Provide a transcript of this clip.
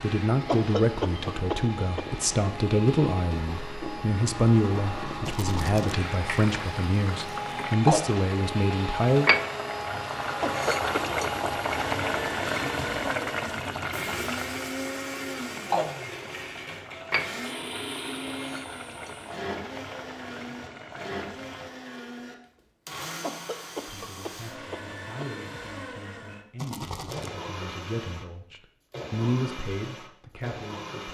They did not go directly to Tortuga, but stopped at a little island near Hispaniola, which was inhabited by French buccaneers, and this delay was made entirely Money was paid, the capital